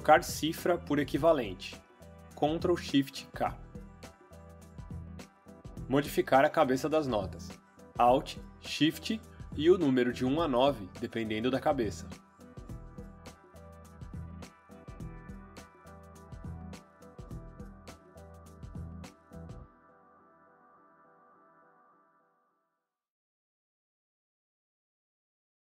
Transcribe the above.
Trocar cifra por equivalente. Ctrl+Shift+K. Modificar a cabeça das notas. Alt, Shift e o número de 1 a 9, dependendo da cabeça.